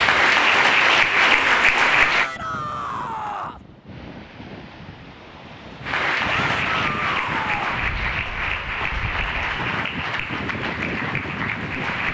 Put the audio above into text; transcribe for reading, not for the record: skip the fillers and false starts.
(no speech)